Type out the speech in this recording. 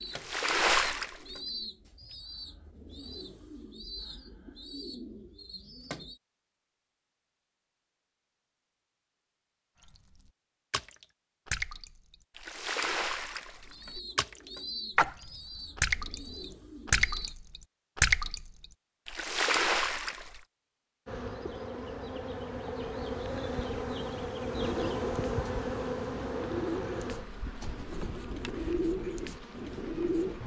(no speech)